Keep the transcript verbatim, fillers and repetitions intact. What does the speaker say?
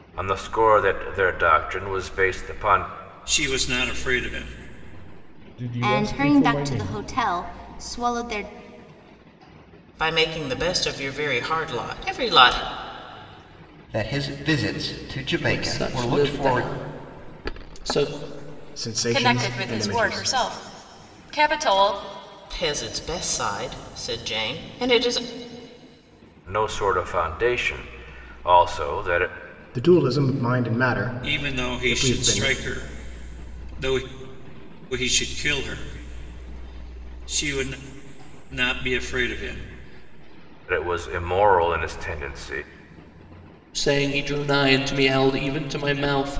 on the score that their doctrine was based upon. She was not afraid of him. And hurrying back to the hotel, swallowed their... By making the best of your very hard lot, every lot. That his visits to Jamaica Such were looked forward... So, sensations connected with his ward herself. Capitol has its best side, said Jane, and it is... no sort of foundation. Also, that it... The dualism of mind and matter... Even though he should been... strike her, though he, well, he should kill her, she would not be afraid of him. It was immoral in his tendency. Saying he drew nigh unto me held even to my mouth.